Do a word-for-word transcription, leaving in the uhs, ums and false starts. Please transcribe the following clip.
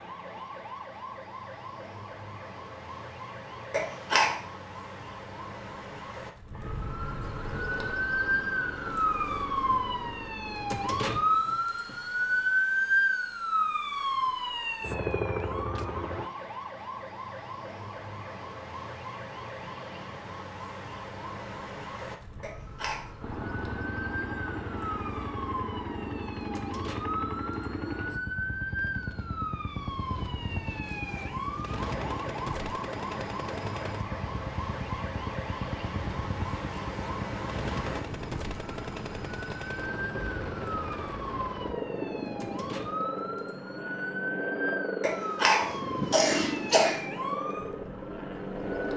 (no speech)